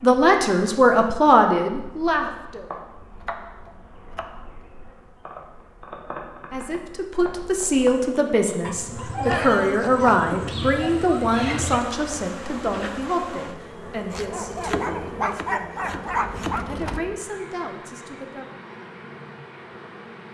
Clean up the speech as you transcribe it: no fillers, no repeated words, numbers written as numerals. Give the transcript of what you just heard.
The letters were applauded laughter, as if to put the seal to the business. The courier arrived, bringing the one Sancho sent to Don Quixote, and this, too, was wrong, and it raised some doubts as to the government.